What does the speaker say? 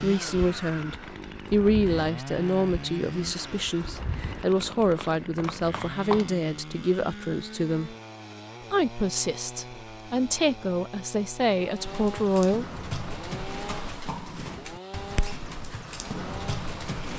Reason returned. He realized the enormity of his suspicions, and was horrified with himself for having dared to give utterance to them. "I persist, and teco, as they say at Port Royal."